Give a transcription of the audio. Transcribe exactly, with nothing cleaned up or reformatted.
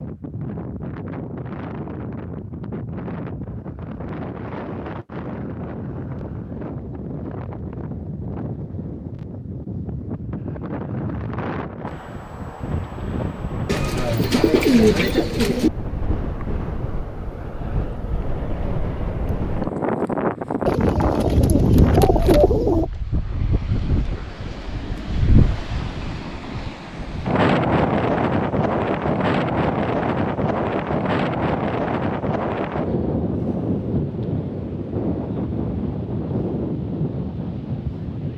(no speech)